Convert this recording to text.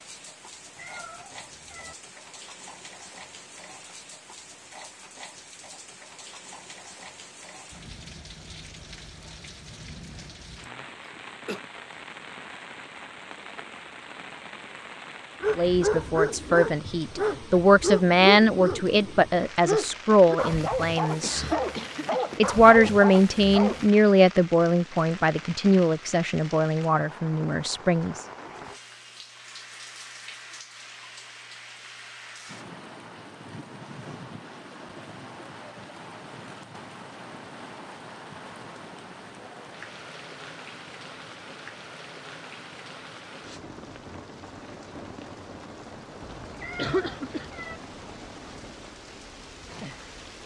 Blaze before its fervent heat. The works of man were to it but as a scroll in the flames. Its waters were maintained nearly at the boiling point by the continual accession of boiling water from numerous springs.